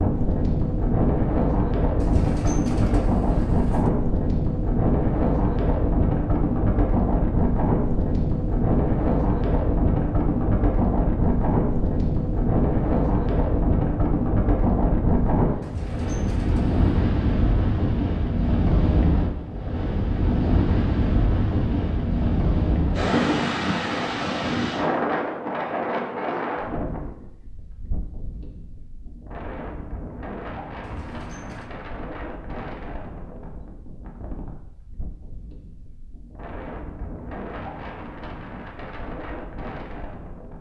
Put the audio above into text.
(no speech)